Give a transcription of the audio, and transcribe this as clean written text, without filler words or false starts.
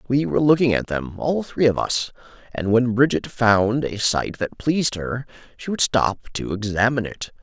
We were looking at them, all three of us, and when Bridget found a sight that pleased her, she would stop to examine it.